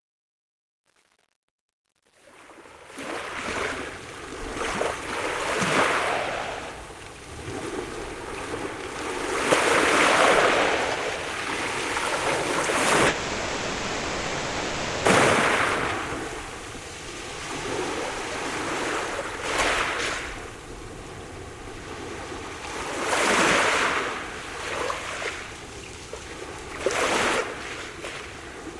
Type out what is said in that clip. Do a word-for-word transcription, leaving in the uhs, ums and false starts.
(no speech)